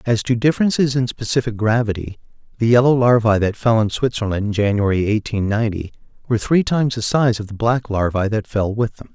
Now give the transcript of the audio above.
As to differences in specific gravity, the yellow larvae that fell in Switzerland in January 1890 were 3 times the size of the black larvae that fell with them.